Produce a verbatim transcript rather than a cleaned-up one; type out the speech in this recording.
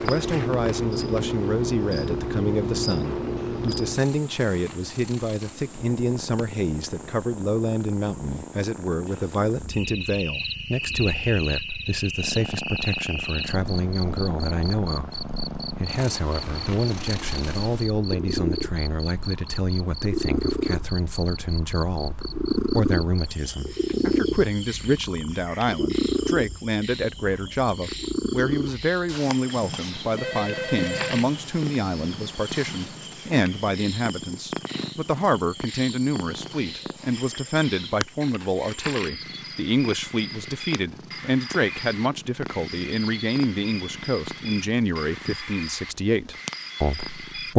The western horizon was blushing rosy red at the coming of the sun, whose descending chariot was hidden by the thick Indian summer haze that covered lowland and mountain, as it were, with a violet-tinted veil. Next to a hare-lip, this is the safest protection for a traveling young girl that I know of. It has, however, the one objection that all the old ladies on the train are likely to tell you what they think of Catherine Fullerton Gerald, or their rheumatism. After quitting this richly endowed island, Drake landed at Greater Java, where he was very warmly welcomed by the five kings amongst whom the island was partitioned, and by the inhabitants. But the harbor contained a numerous fleet, and was defended by formidable artillery. The English fleet was defeated, and Drake had much difficulty in regaining the English coast in January fifteen sixty-eight.